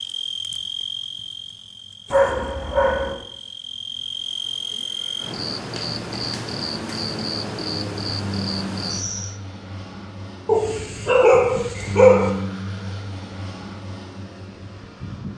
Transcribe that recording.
(no speech)